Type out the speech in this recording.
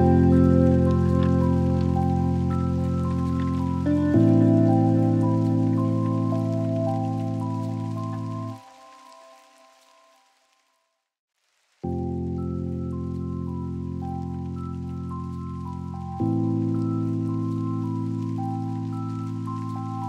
(no speech)